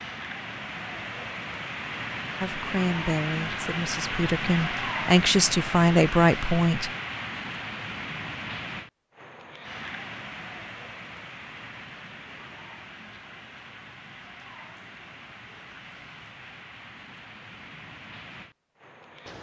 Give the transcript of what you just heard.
"Have cranberry," said Mrs. Peterkin, anxious to find a bright point.